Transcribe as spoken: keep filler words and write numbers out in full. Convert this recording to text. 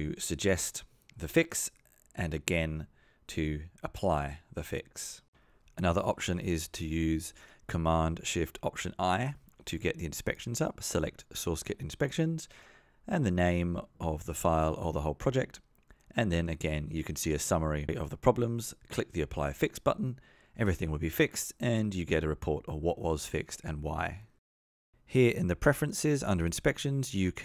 suggest the fix and again to apply the fix. Another option is to use Command Shift Option I to get the inspections up. Select SourceKit Inspections and the name of the file or the whole project. And then again, you can see a summary of the problems. Click the Apply Fix button. Everything will be fixed and you get a report of what was fixed and why. Here in the Preferences under Inspections, you